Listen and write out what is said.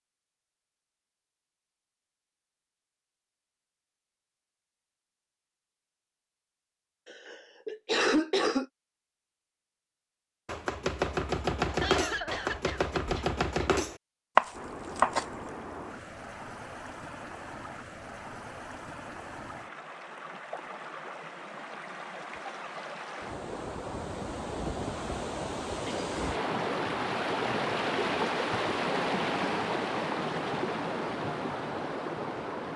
(no speech)